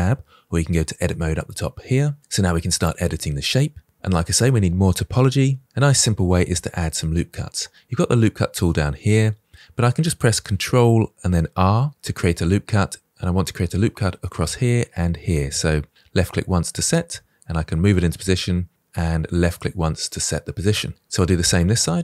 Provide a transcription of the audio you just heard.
tab, or you can go to edit mode up the top here. So now we can start editing the shape. And like I say, we need more topology. A nice simple way is to add some loop cuts. You've got the loop cut tool down here, but I can just press Control and then R to create a loop cut. And I want to create a loop cut across here and here. So left click once to set, and I can move it into position and left click once to set the position. So I'll do the same this side.